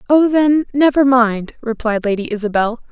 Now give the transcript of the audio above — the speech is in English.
"Oh, then, never mind," replied Lady Isabel.